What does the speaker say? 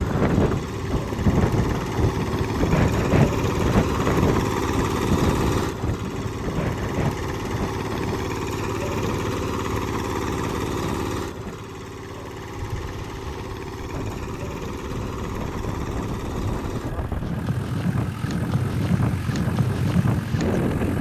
(no speech)